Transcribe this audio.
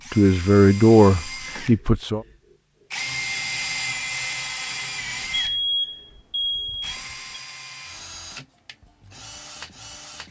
to his very door. He puts on.